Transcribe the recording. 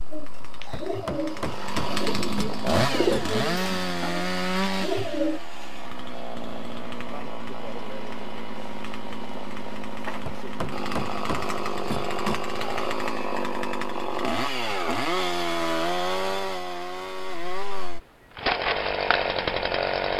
(no speech)